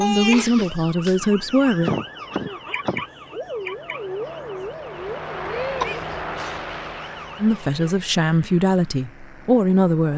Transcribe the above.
The reasonable part of those hopes were real. And the fetters of sham feudality, or in other words,